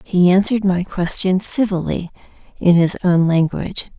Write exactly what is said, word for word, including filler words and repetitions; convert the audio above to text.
He answered my question civilly in his own language.